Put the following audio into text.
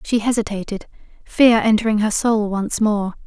She hesitated, fear entering her soul once more.